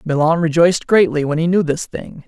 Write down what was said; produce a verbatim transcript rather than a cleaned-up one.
Milon rejoiced greatly when he knew this thing,